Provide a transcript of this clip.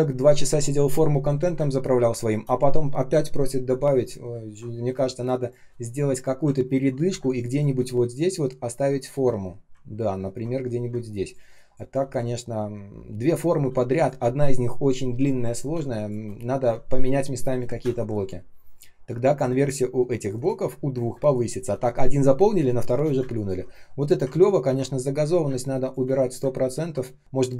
2 часа сидел, форму контентом заправлял своим, а потом опять просит добавить. Мне кажется, надо сделать какую-то передышку и где-нибудь вот здесь вот оставить форму. Да, например, где-нибудь здесь. А так, конечно, 2 формы подряд, одна из них очень длинная, сложная, надо поменять местами какие-то блоки. Тогда конверсия у этих блоков, у 2 повысится. А так, один заполнили, на второй уже плюнули. Вот это клево, конечно, загазованность надо убирать 100%. Может,